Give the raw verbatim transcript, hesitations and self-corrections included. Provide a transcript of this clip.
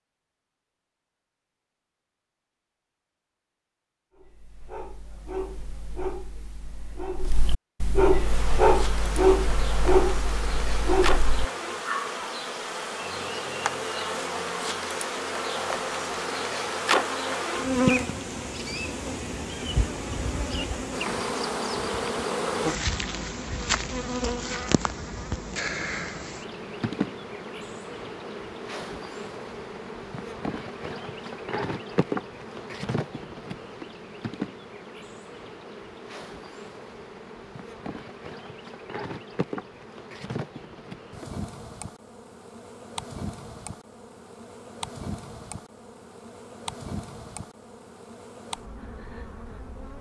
(no speech)